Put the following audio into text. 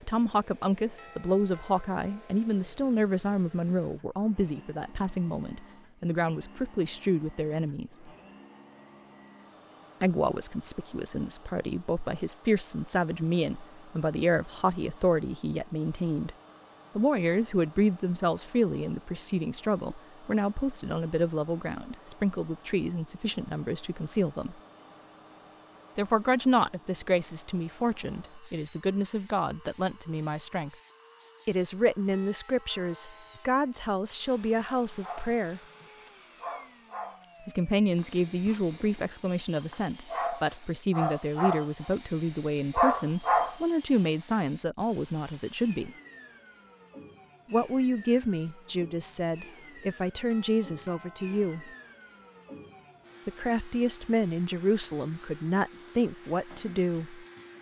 The tomahawk of Uncas, the blows of Hawkeye, and even the still nervous arm of Monroe were all busy for that passing moment, and the ground was quickly strewed with their enemies. Magua was conspicuous in this party, both by his fierce and savage mien, and by the air of haughty authority he yet maintained. The warriors, who had breathed themselves freely in the preceding struggle, were now posted on a bit of level ground, sprinkled with trees in sufficient numbers to conceal them. Therefore grudge not if this grace is to me fortuned. It is the goodness of God that lent to me my strength. It is written in the Scriptures, God's house shall be a house of prayer. His companions gave the usual brief exclamation of assent, but perceiving that their leader was about to lead the way in person, one or two made signs that all was not as it should be. What will you give me, Judas said, if I turn Jesus over to you? The craftiest men in Jerusalem could not think what to do.